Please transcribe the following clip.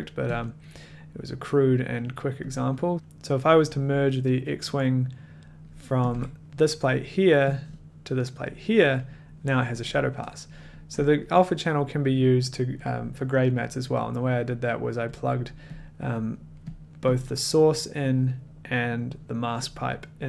but it was a crude and quick example. So if I was to merge the X-wing from this plate here to this plate here, now it has a shadow pass. So the alpha channel can be used to for grade mattes as well, and the way I did that was I plugged both the source in and the mask pipe in